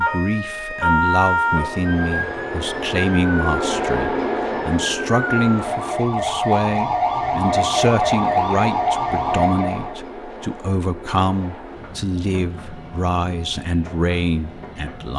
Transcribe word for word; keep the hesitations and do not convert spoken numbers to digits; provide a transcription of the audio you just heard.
Grief and love within me was claiming mastery and struggling for full sway and asserting a right to predominate, to overcome, to live, rise and reign at last.